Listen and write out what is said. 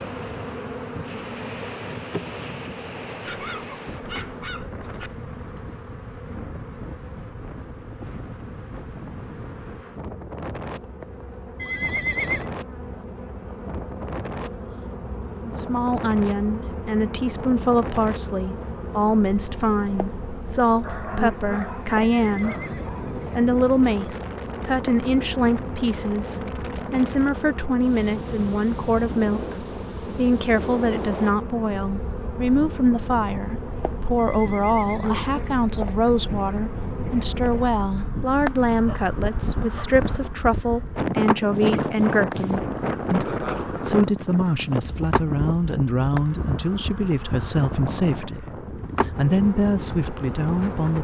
Small onion, and a teaspoonful of parsley, all minced fine. Salt, pepper, cayenne, and a little mace, cut in inch-length pieces, and simmer for 20 minutes in 1 quart of milk, being careful that it does not boil. Remove from the fire, pour over all a ½ ounce of rose water, and stir well. Lard lamb cutlets with strips of truffle, anchovy, and gherkin. So did the Marchioness flutter round and round until she believed herself in safety, and then bear swiftly down upon the